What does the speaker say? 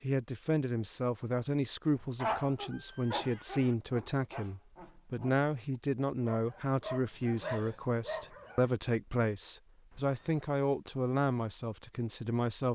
He had defended himself without any scruples of conscience when she had seemed to attack him, but now he did not know how to refuse her request. "It will never take place, but I think I ought to allow myself to consider myself